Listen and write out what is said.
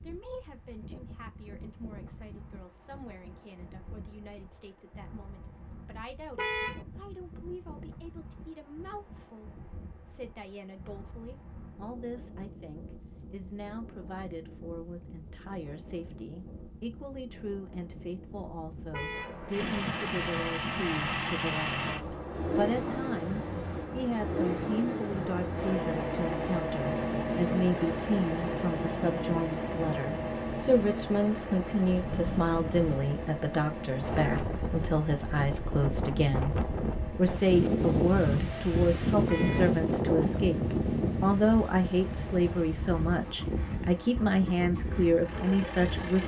There may have been 2 happier and more excited girls somewhere in Canada or the United States at that moment, but I doubt it. I don't believe I'll be able to eat a mouthful, said Diana dolefully. All this, I think, is now provided for with entire safety. Equally true and faithful also did Mr. Bigelow prove to the last. But at times he had some painfully dark seasons to encounter, as may be seen from the subjoined letter. Sir Richmond continued to smile dimly at the doctor's back until his eyes closed again, or say a word towards helping servants to escape. Although I hate slavery so much, I keep my hands clear of any such wicked